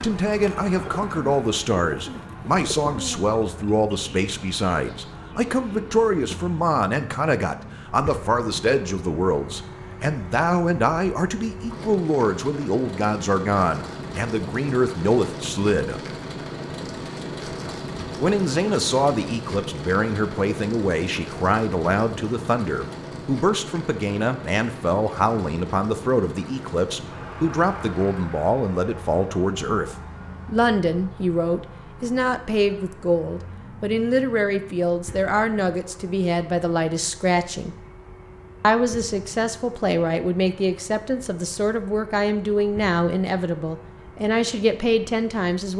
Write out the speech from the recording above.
Tag and I have conquered all the stars. My song swells through all the space besides. I come victorious from Mon and Kanagat on the farthest edge of the worlds. And thou and I are to be equal lords when the old gods are gone, and the green earth knoweth Slid. When Inzana saw the eclipse bearing her plaything away, she cried aloud to the thunder, who burst from Pegāna and fell howling upon the throat of the eclipse, who dropped the golden ball and let it fall towards earth. London, he wrote, is not paved with gold, but in literary fields there are nuggets to be had by the lightest scratching. I was a successful playwright would make the acceptance of the sort of work I am doing now inevitable, and I should get paid 10 times as well.